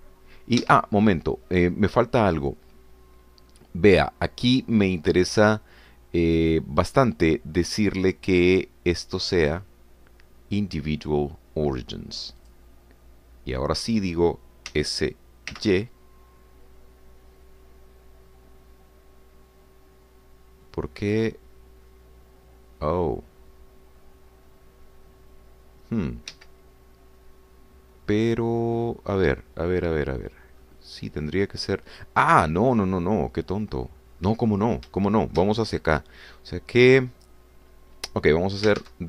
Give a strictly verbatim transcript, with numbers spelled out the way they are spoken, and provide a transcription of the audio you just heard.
Y, ah, momento, eh, me falta algo. Vea, aquí me interesa eh, bastante decirle que esto sea individual origins. Y ahora sí digo S Y, ¿por qué? Oh. Hmm. Pero, a ver, a ver, a ver, a ver. Sí, tendría que ser... Ah, no, no, no, no, qué tonto. No, ¿cómo no? ¿Cómo no? Vamos hacia acá. O sea que... Ok, vamos a hacer